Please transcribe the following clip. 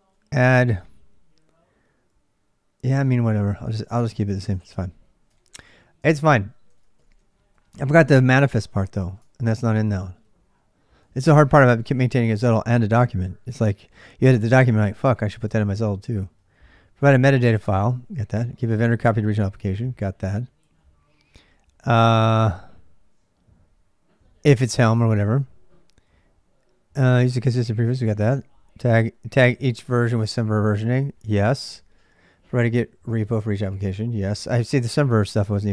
Add. Yeah, I mean, whatever. I'll just keep it the same. It's fine. It's fine. I forgot the manifest part though, and that's not in that one. It's a hard part about maintaining a Zettel and a document. It's like you edit the document, like, fuck, I should put that in my Zettel too. Provide a metadata file. Got that. Keep a vendor copied original application. Got that. If it's Helm or whatever. Use a consistent prefix. We got that. Tag each version with Semver versioning. Yes. Provide a Git repo for each application. Yes. I see the Semver stuff wasn't